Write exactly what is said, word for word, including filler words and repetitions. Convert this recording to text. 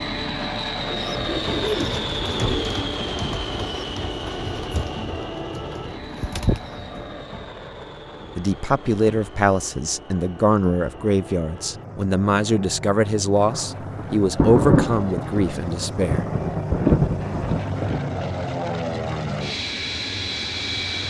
The depopulator of palaces and the garnerer of graveyards. When the miser discovered his loss, he was overcome with grief and despair.